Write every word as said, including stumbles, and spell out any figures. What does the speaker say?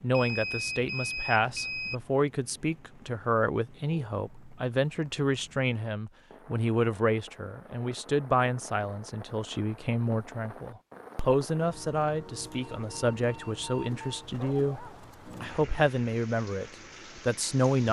Knowing that this state must pass before he could speak to her with any hope, I ventured to restrain him when he would have raised her, and we stood by in silence until she became more tranquil. "Posed enough," said I, "to speak on the subject which so interested you? I hope heaven may remember it, that snowy night